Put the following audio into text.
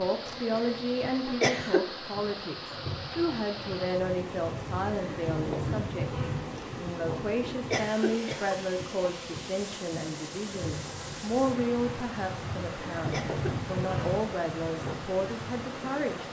talks theology and people talk politics. Two hugs within, or they fell silently on this subject. In loquacious families, Bradlow caused dissension and division, more real perhaps than apparent, for not all Bradlow's supporters had the courage